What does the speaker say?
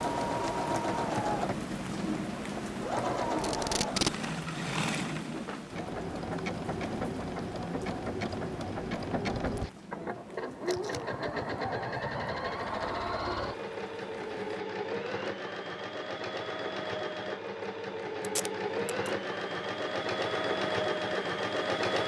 (no speech)